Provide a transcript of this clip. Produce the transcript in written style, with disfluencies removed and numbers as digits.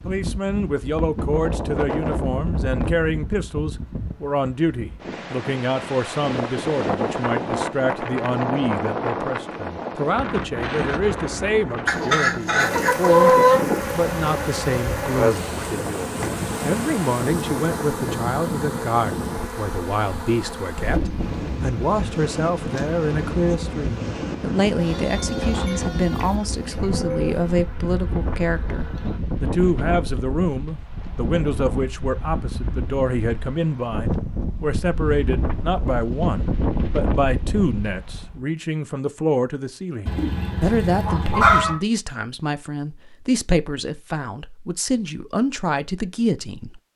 Policemen with yellow cords to their uniforms and carrying pistols were on duty, looking out for some disorder which might distract the ennui that oppressed them. Throughout the chamber there is the same obscurity, but not the same gloom. Every morning she went with the child to the garden, where the wild beasts were kept, and washed herself there in a clear stream. Lately, the executions have been almost exclusively of a political character. The two halves of the room, the windows of which were opposite the door he had come in by, were separated not by one, but by 2 nets, reaching from the floor to the ceiling. Better that than papers in these times, my friend. These papers, if found, would send you untried to the guillotine.